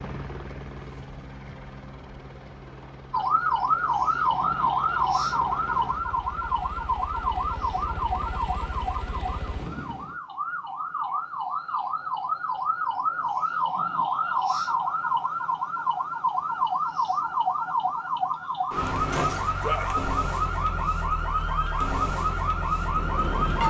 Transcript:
(no speech)